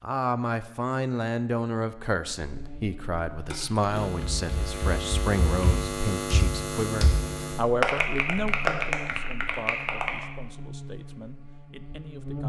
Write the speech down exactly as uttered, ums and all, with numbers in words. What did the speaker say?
"Ah, my fine landowner of Kherson," he cried with a smile which set his fresh spring rose pink cheeks quiver. However, with no confidence on the part of responsible statesmen in any of the